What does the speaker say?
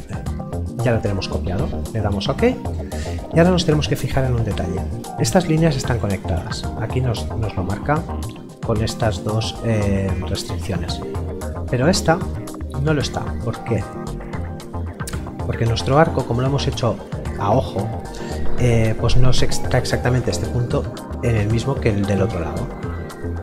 Ya lo tenemos copiado, le damos OK y ahora nos tenemos que fijar en un detalle. Estas líneas están conectadas, aquí nos lo marca con estas dos restricciones, pero esta no lo está. ¿Por qué? Porque nuestro arco, como lo hemos hecho a ojo, pues no está exactamente este punto en el mismo que el del otro lado.